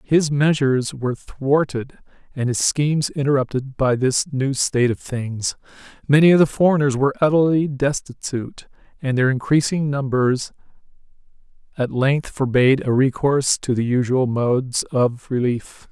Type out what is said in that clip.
His measures were thwarted and his schemes interrupted by this new state of things. Many of the foreigners were utterly destitute, and their increasing numbers at length forbade a recourse to the usual modes of relief.